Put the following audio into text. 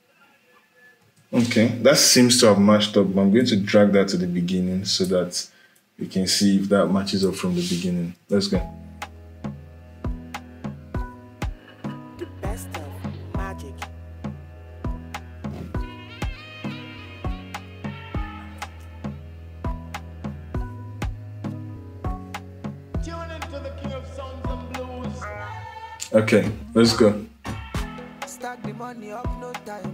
Okay, that seems to have matched up. I'm going to drag that to the beginning so that we can see if that matches up from the beginning. Let's go. The best of magic. Tune into the king of sounds and blues. Okay, let's go. Stack the money up, no time.